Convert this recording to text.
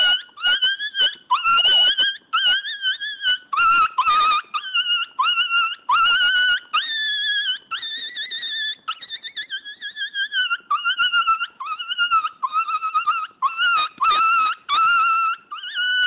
(no speech)